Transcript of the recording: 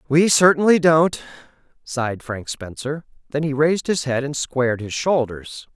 "We certainly don't," sighed Frank Spencer. Then he raised his head and squared his shoulders.